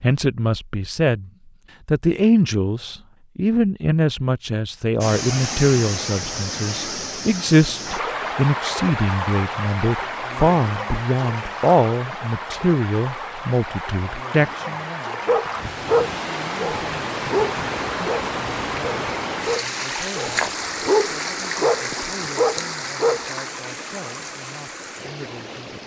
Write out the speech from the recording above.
Hence it must be said that the angels, even inasmuch as they are immaterial substances, exist in exceeding great number, far beyond all material multitude.